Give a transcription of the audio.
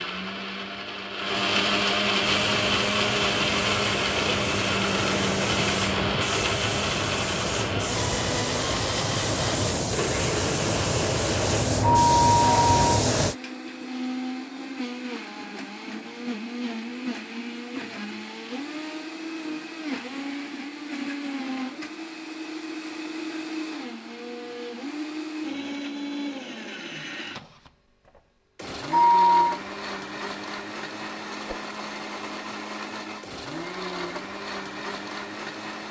(no speech)